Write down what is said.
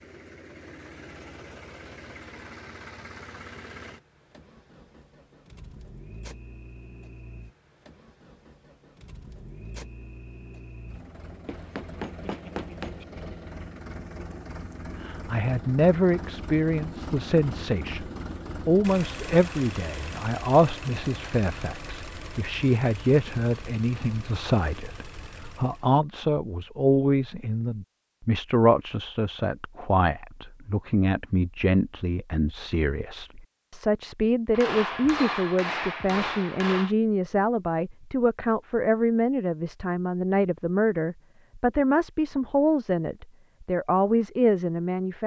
I had never experienced the sensation. Almost every day I asked Mrs. Fairfax if she had yet heard anything decided. Her answer was always in the... Mr. Rochester sat quiet, looking at me gently and serious. Such speed that it was easy for Woods to fashion an ingenious alibi to account for every minute of his time on the night of the murder. But there must be some holes in it. There always is in a manufacturing